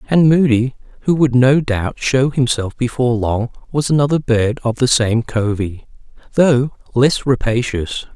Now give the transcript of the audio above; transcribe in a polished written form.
and Moody, who would no doubt show himself before long, was another bird of the same covey, though less rapacious.